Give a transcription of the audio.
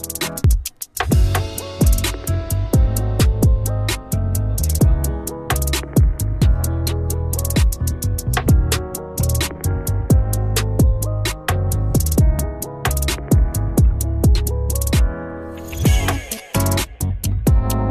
(no speech)